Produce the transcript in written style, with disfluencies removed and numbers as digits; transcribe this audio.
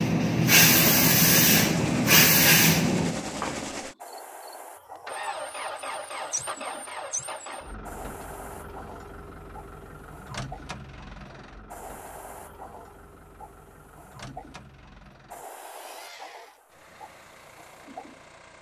(no speech)